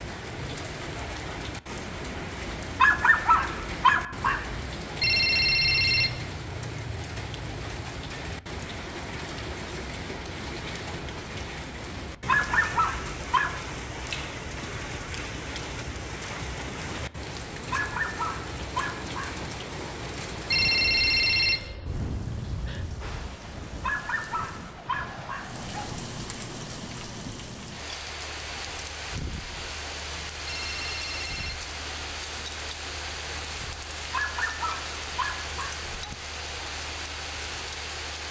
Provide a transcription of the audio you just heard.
(no speech)